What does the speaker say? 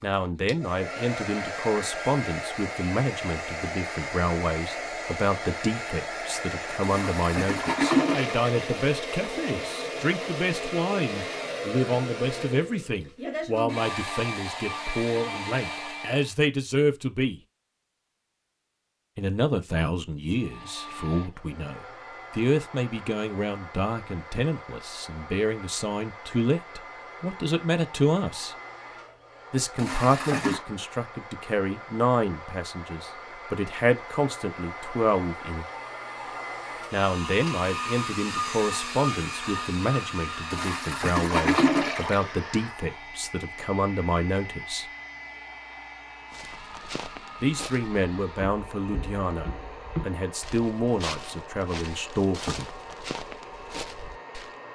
Now and then I have entered into correspondence with the management of the different railways about the defects that have come under my notice. I dine at the best cafes, drink the best wine, live on the best of everything, while my defamers get poor and lank, as they deserve to be. In another 1,000 years, for aught we know, the earth may be going round dark and tenantless and bearing the sign "To Let." What does it matter to us? This compartment was constructed to carry 9 passengers, but it had constantly 12 in it. Now and then I have entered into correspondence with the management of the different railways about the defects that have come under my notice. These 3 men were bound for Ludhiana and had still more nights of travel in store for them.